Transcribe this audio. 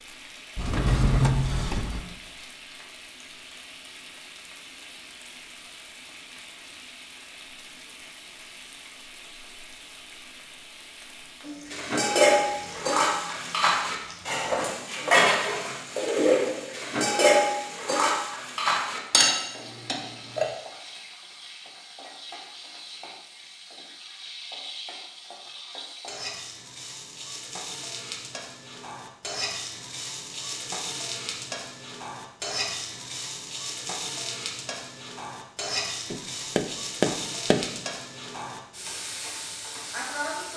(no speech)